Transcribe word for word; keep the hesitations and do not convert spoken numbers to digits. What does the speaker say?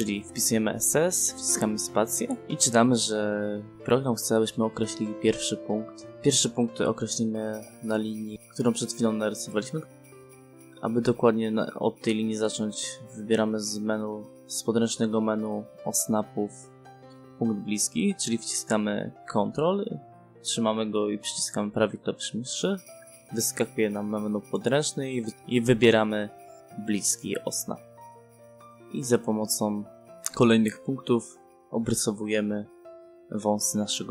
Czyli wpisujemy S S, wciskamy spację i czytamy, że program chce, abyśmy określili pierwszy punkt. Pierwszy punkt określimy na linii, którą przed chwilą narysowaliśmy. Aby dokładnie na, od tej linii zacząć, wybieramy z menu, z podręcznego menu osnapów punkt bliski, czyli wciskamy Ctrl, trzymamy go i przyciskamy prawy klawisz myszy. Wyskakuje nam menu podręczny i, i wybieramy bliski osnap. I za pomocą kolejnych punktów obrysowujemy wąsy naszego